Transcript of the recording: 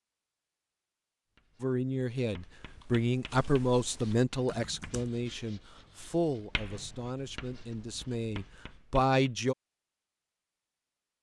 In your head, bringing uppermost the mental exclamation full of astonishment and dismay, by Jove.